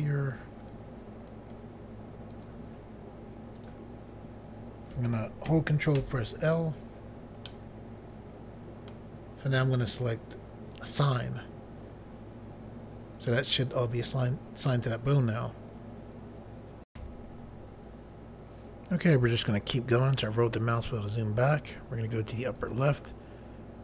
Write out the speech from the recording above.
here. I'm going to hold Control, press L. So now I'm going to select assign. So that should all be assigned to that bone now. Okay, we're just going to keep going. So I rode the mouse wheel to zoom back. We're going to go to the upper left.